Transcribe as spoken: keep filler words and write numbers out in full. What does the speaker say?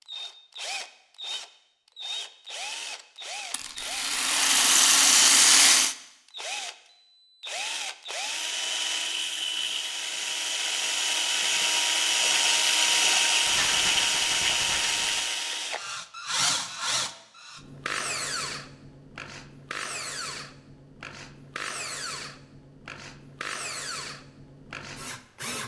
(no speech)